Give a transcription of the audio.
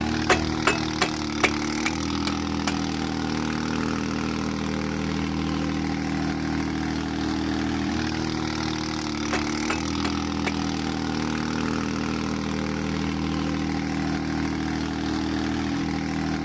(no speech)